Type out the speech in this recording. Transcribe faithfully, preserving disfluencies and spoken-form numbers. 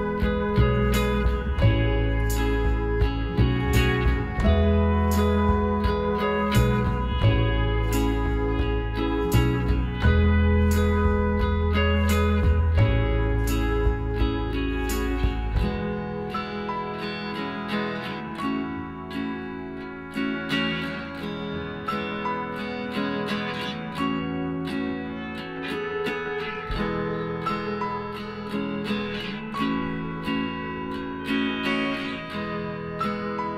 (no speech)